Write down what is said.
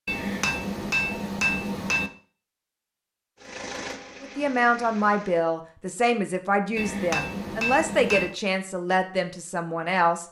The amount on my bill the same as if I'd used them, unless they get a chance to let them to someone else,